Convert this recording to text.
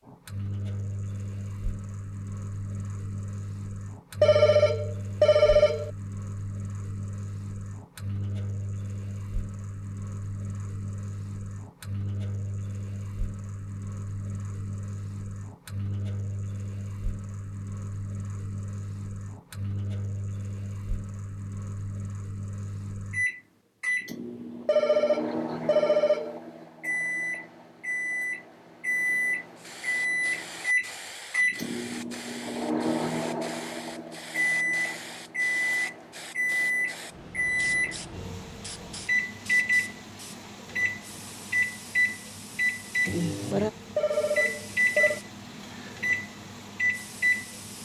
What up?